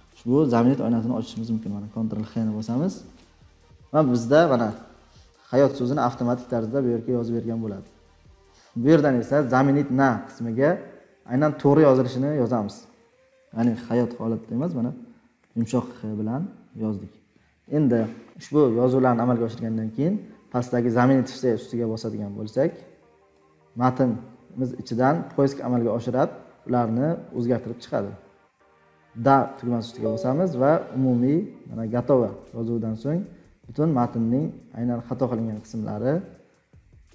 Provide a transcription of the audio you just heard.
Ushbu zaminat oynasini ochishimiz mumkin. Mana Ctrl X ni bosamiz. Mana bizda mana hayot so'zini avtomatik tarzda bu yerga yozib bergan bo'ladi. Bu yerdan esa zaminat na qismiga aynan to'g'ri yozilishini yozamiz. Ya'ni hayot holatida emas, mana yumshoq X bilan yozdik. Endi ushbu yozuvlarni amalga oshirgandan keyin pastdagi zaminativ ustiga bosadigan bo'lsak, matnimiz ichidan poisk amalga oshirib, ularni o'zgartirib chiqadi. Da tugmasi ustiga bosamiz va umumiy mana готово yozuvidan so'ng butun matnning aynan xato qilingan qismlari